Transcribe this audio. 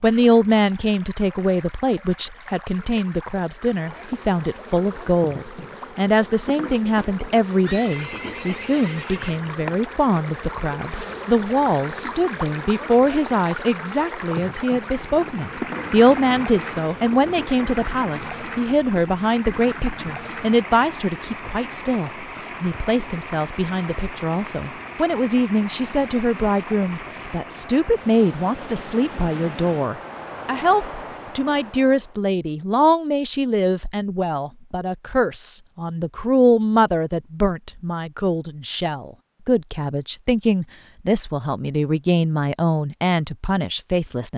When the old man came to take away the plate which had contained the Crab's dinner, he found it full of gold, and as the same thing happened every day, he soon became very fond of the Crab. The wall stood there before his eyes exactly as he had bespoken it. The old man did so, and when they came to the palace he hid her behind the great picture, and advised her to keep quite still, and he placed himself behind the picture also. When it was evening she said to her bridegroom, "That stupid maid wants to sleep by your door. A health to my dearest lady, long may she live and well, but a curse on the cruel mother that burnt my golden shell." Good Cabbage, thinking, "This will help me to regain my own, and to punish faithlessness,"